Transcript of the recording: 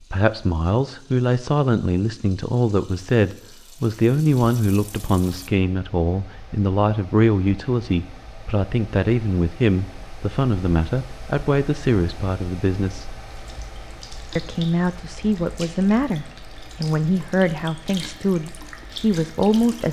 Perhaps Miles, who lay silently listening to all that was said, was the only one who looked upon the scheme at all in the light of real utility, but I think that even with him, the fun of the matter outweighed the serious part of the business. He came out to see what was the matter, and when he heard how things stood, he was almost as